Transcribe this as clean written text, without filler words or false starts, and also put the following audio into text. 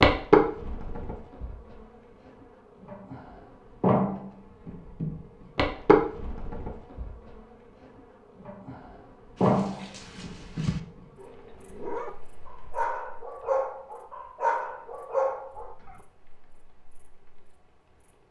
(no speech)